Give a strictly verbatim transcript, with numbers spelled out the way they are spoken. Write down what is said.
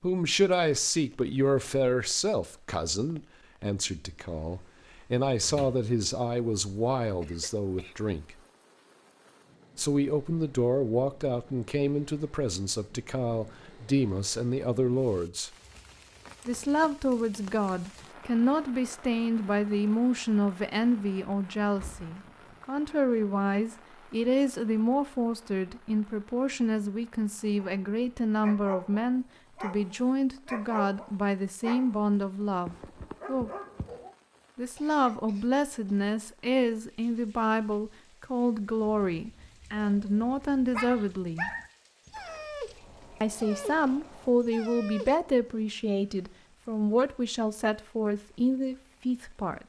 "Whom should I seek but your fair self, cousin?" answered Tikal, and I saw that his eye was wild as though with drink. So we opened the door, walked out, and came into the presence of Tikal, Demas, and the other lords. This love towards God cannot be stained by the emotion of envy or jealousy. Contrariwise, it is the more fostered in proportion as we conceive a greater number of men to be joined to God by the same bond of love. Oh. This love or blessedness is, in the Bible, called glory, and not undeservedly. I say some, for they will be better appreciated from what we shall set forth in the fifth part.